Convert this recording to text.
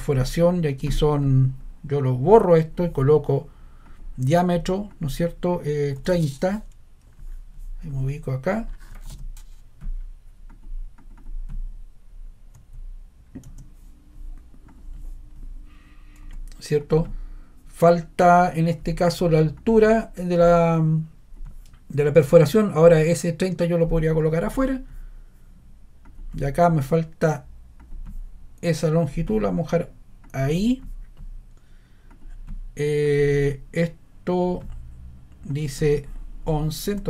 perforación, y aquí son, yo lo borro esto y coloco diámetro, ¿no es cierto? 30, me ubico acá, ¿cierto? Falta en este caso la altura de la perforación. Ahora ese 30 yo lo podría colocar afuera, y acá me falta esa longitud, la vamos a dejar ahí. Esto dice 11, entonces